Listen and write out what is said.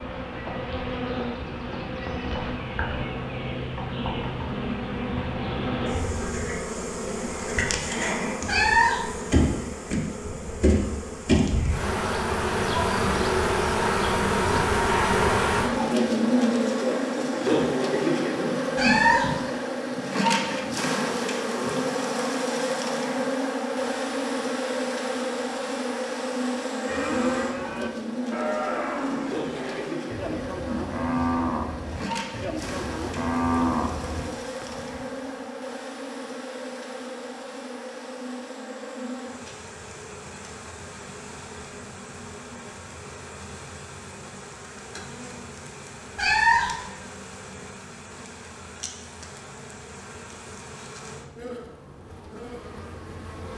(no speech)